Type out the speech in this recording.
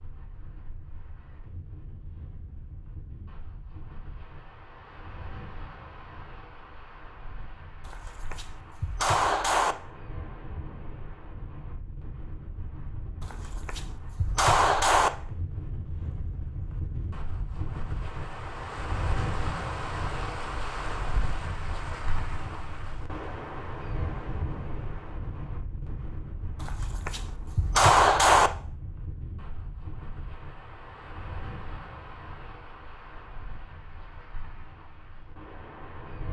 (no speech)